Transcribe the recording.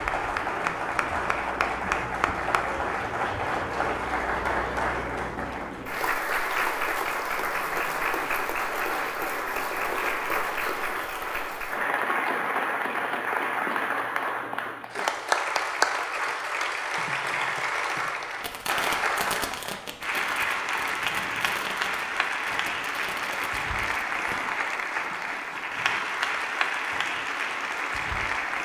(no speech)